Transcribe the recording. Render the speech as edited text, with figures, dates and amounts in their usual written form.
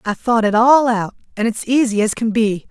I thought it all out, and it's easy as can be.